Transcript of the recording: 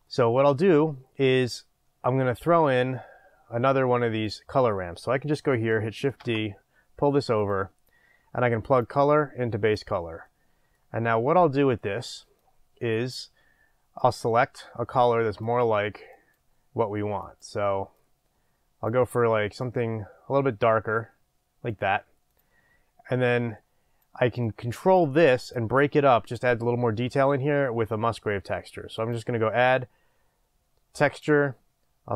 So what I'll do is I'm going to throw in another one of these color ramps. So I can just go here, hit Shift D, pull this over, and I can plug color into base color. And now what I'll do with this is I'll select a color that's more like what we want. So I'll go for like something a little bit darker, like that. And then I can control this and break it up, just add a little more detail in here with a Musgrave texture. So I'm just going to go add texture.